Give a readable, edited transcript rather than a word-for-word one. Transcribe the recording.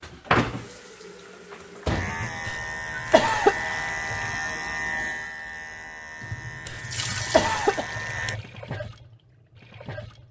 (no speech)